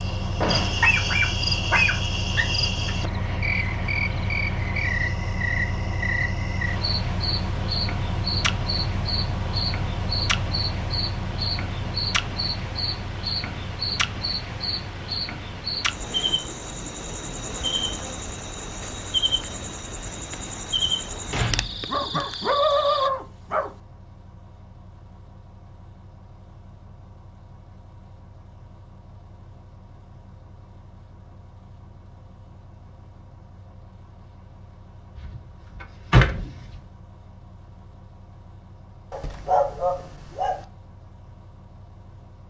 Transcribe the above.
(no speech)